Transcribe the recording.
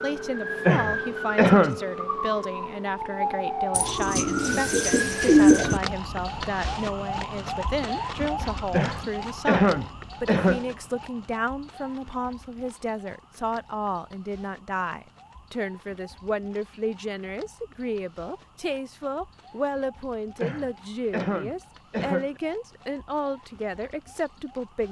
Late in the fall, he finds a deserted building, and after a great deal of shy inspection, to satisfy himself that no one is within, drills a hole through the side. But the phoenix, looking down from the palms of his desert, saw it all and did not die. Turned for this wonderfully generous, agreeable, tasteful, well-appointed, luxurious, elegant, and altogether acceptable